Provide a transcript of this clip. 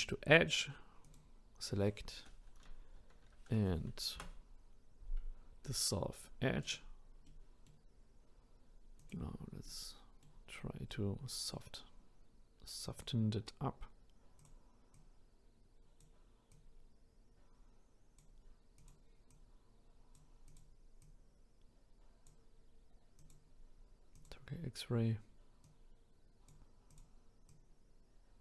to edge, select and dissolve edge. Now let's try to soften it up. Okay, X-ray.